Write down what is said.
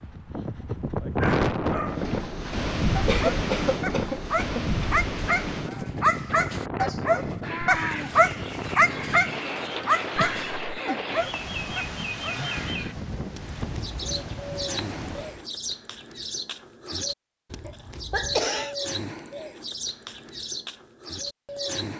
(no speech)